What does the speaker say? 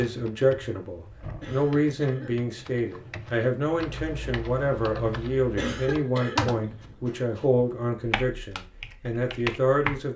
is objectionable. No reason being stated. I have no intention whatever of yielding any one point which I hold on conviction, and that the authorities of